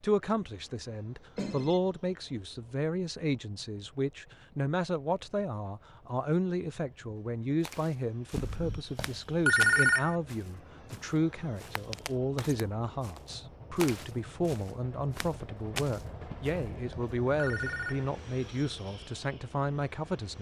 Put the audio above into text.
To accomplish this end, the Lord makes use of various agencies which, no matter what they are only effectual when used by him for the purpose of disclosing, in our view, the true character of all that is in our hearts, prove to be formal and unprofitable work. Yea, it will be well if it be not made use of to sanctify my covetousness.